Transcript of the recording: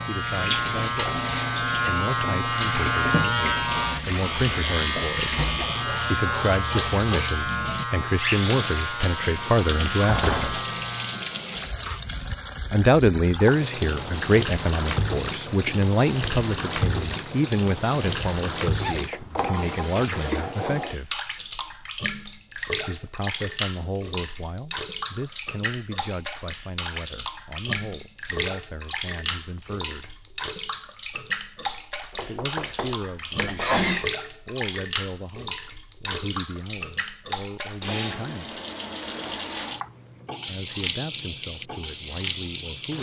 He decides to buy books, and more type and paper are made, and more printers are employed. He subscribes to foreign missions, and Christian workers penetrate farther into Africa. Undoubtedly, there is here a great economic force which an enlightened public opinion, even without informal association, can make in large manner effective. Is the process on the whole worthwhile? This can only be judged by finding whether, on the whole, the welfare of man has been furthered. It wasn't fear of Reddy or Redtail the Hart, or Hooty the Owl, or Old Mankind. As he adapts himself to it wisely or foolishly,